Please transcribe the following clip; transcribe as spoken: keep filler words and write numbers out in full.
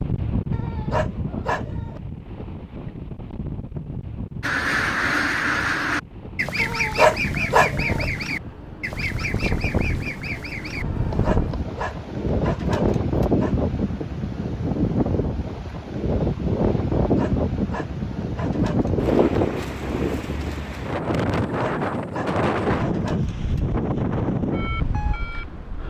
(no speech)